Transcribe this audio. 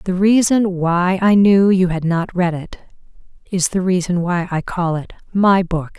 The reason why I knew you had not read it is the reason why I call it my book.